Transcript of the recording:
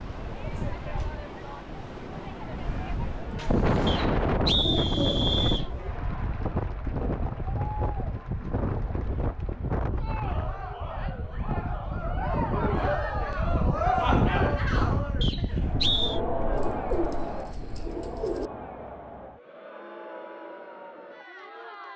(no speech)